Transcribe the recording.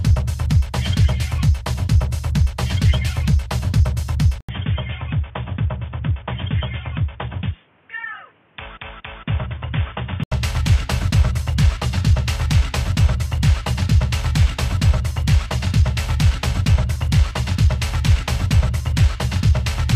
(no speech)